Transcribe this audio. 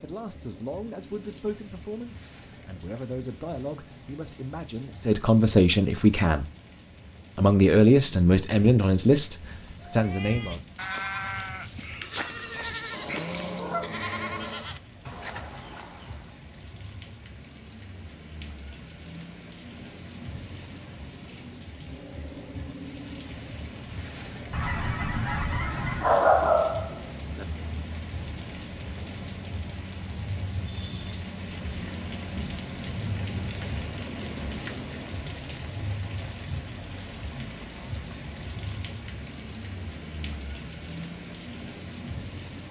It lasts as long as would the spoken performance, and wherever there is a dialogue, we must imagine said conversation if we can. Among the earliest and most eminent on his list stands the name of